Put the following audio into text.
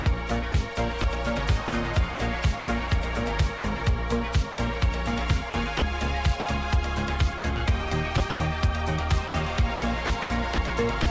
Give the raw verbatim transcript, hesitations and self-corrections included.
(no speech)